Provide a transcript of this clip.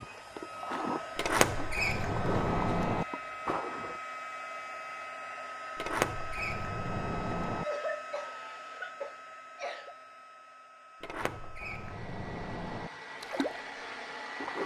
(no speech)